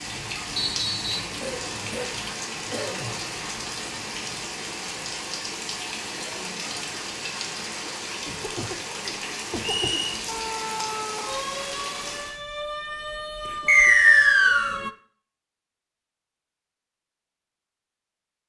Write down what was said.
(no speech)